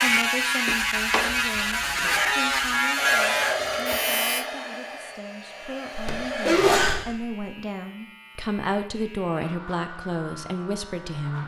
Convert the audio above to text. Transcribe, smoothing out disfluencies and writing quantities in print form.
Another semi-version game in common sense made Violet the head of the stairs, put her arm in his, and they went down. Come out to the door in her black clothes and whispered to him